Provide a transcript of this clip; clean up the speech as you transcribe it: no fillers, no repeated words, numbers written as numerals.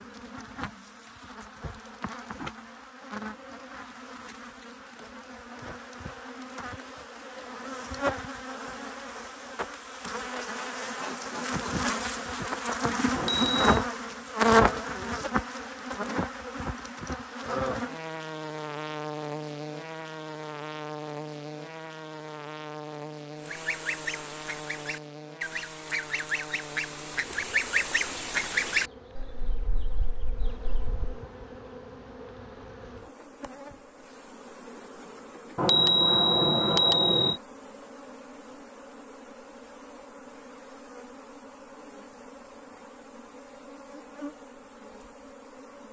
(no speech)